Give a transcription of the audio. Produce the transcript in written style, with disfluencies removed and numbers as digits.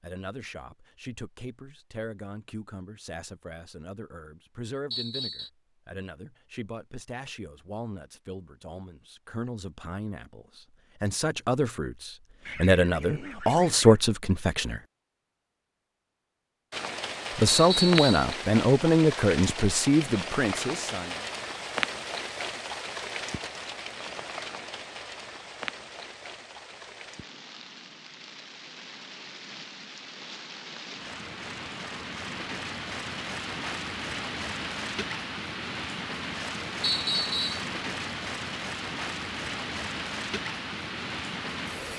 At another shop, she took capers, tarragon, cucumber, sassafras, and other herbs preserved in vinegar. At another, she bought pistachios, walnuts, filberts, almonds, kernels of pineapples, and such other fruits. And at another, all sorts of confectioner. The Sultan went up, and opening the curtains, perceived the prince, his son.